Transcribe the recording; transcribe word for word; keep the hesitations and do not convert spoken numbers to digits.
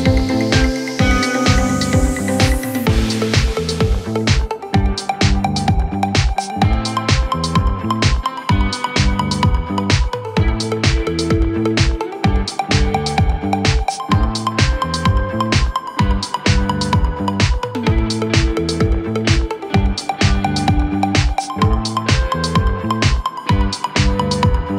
(no speech)